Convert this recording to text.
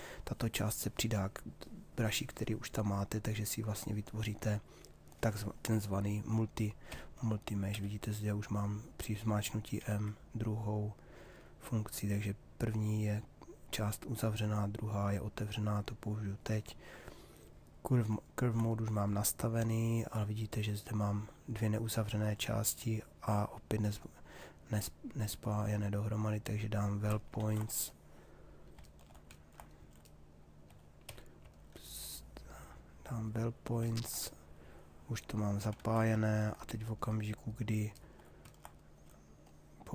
tato část se přidá k brushi, který už tam máte, takže si vlastně vytvoříte ten zvaný multi-mesh. Vidíte, zde už mám při zmáčknutí M druhou funkci, takže první je část uzavřená, druhá je otevřená, to použiju teď. Curve mode už mám nastavený, ale vidíte, že zde mám dvě neuzavřené části a opět nespájené dohromady, takže dám well points. Už to mám zapájené a teď v okamžiku, kdy